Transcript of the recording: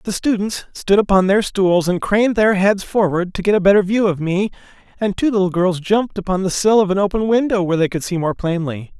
The students stood upon their stools and craned their heads forward to get a better view of me, and 2 little girls jumped upon the sill of an open window where they could see more plainly.